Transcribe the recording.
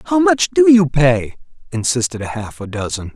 "How much do you pay?" insisted a half a dozen.